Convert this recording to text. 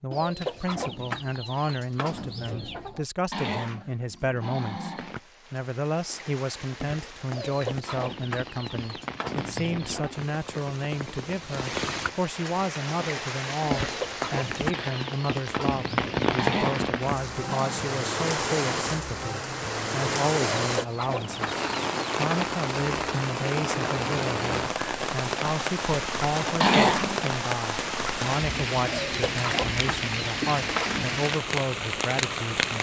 The want of principle and of honor in most of them disgusted him in his better moments. Nevertheless, he was content to enjoy himself in their company. It seemed such a natural name to give her, for she was a mother to them all, and gave them a mother's love. He supposed it was because she was so full of sympathy, and always made allowances. Monica lived in the days of her widowhood, and how she put all her trust in God. Monica watched the transformation with a heart that overflowed with gratitude and